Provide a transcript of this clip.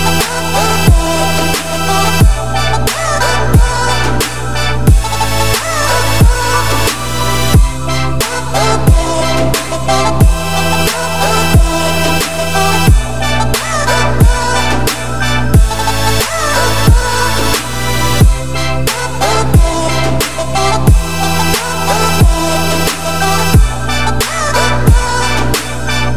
(no speech)